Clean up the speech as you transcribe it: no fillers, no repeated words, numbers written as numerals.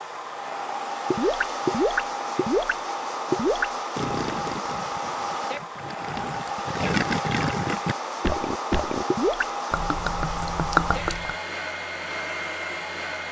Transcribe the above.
(no speech)